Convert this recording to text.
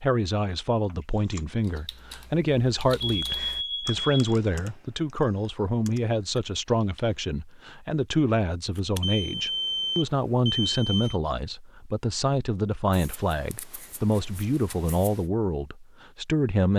Harry's eyes followed the pointing finger, and again his heart leaped. His friends were there, the 2 colonels for whom he had such a strong affection, and the 2 lads of his own age. He was not one to sentimentalize, but the sight of the defiant flag, the most beautiful in all the world, stirred him